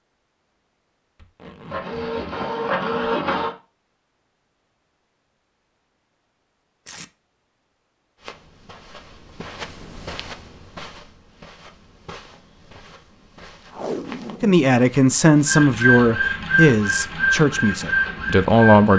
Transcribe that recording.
In the attic and send some of his church music. Did all our